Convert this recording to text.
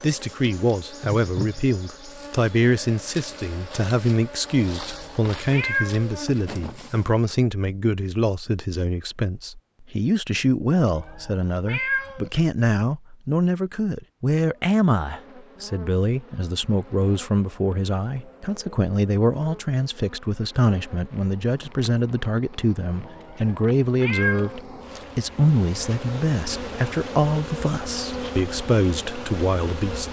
This decree was, however, repealed, Tiberius insisting to have him excused on account of his imbecility and promising to make good his loss at his own expense. "He used to shoot well," said another, "but can't now, nor never could." "Where am I?" said Billy, as the smoke rose from before his eye. Consequently, they were all transfixed with astonishment when the judges presented the target to them and gravely observed, "It's only second best, after all the fuss." Be exposed to wild beasts.